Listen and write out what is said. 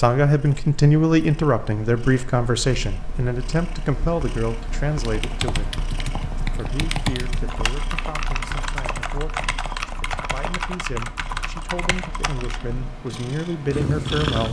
Saga had been continually interrupting their brief conversation in an attempt to compel the girl to translate it to her, for he feared that they were concocting some plan to thwart him. If, by appease him, she told him that the Englishman was merely bidding her farewell